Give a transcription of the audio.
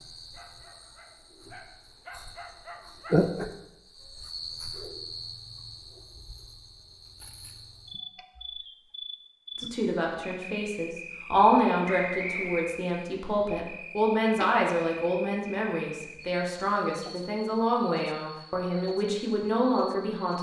The two devout church faces, all now directed towards the empty pulpit. Old men's eyes are like old men's memories. They are strongest for things a long way off, for him in which he would no longer be haunted